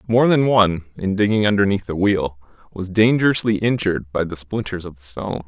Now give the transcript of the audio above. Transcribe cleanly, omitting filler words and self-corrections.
More than one, in digging underneath the wheel, was dangerously injured by the splinters of the stone.